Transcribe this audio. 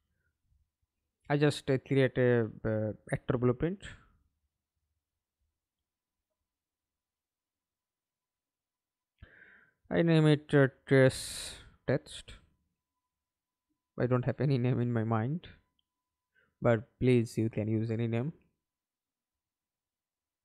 I just create a actor blueprint. I name it trace text. I don't have any name in my mind, but please, you can use any name.